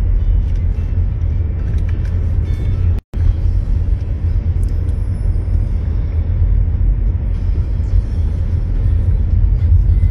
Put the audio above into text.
(no speech)